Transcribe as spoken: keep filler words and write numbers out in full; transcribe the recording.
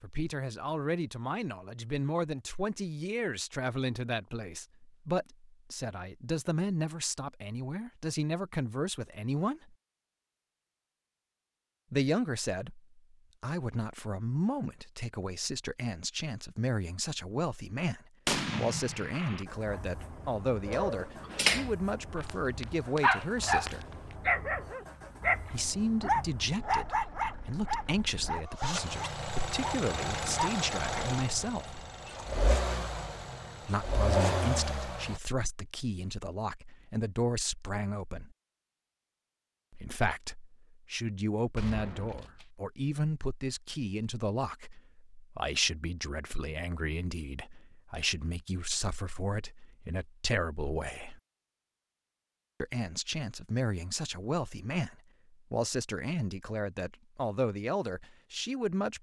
for Peter has already, to my knowledge, been more than twenty years travelling to that place. But, said I, does the man never stop anywhere? Does he never converse with anyone? The younger said, I would not for a moment take away Sister Anne's chance of marrying such a wealthy man, while Sister Anne declared that, although the elder, she would much prefer to give way to her sister. He seemed dejected and looked anxiously at the passengers, particularly at the stage driver and myself. Not pausing an instant, she thrust the key into the lock, and the door sprang open. In fact, should you open that door, or even put this key into the lock, I should be dreadfully angry indeed. I should make you suffer for it in a terrible way. Sister Anne's chance of marrying such a wealthy man, while Sister Anne declared that, although the elder, she would much